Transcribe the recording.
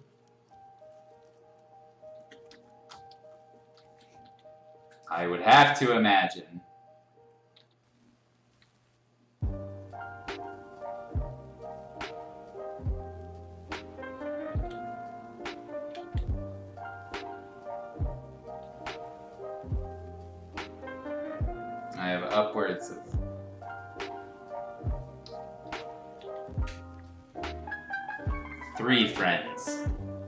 I would have to imagine. I have upwards of three friends.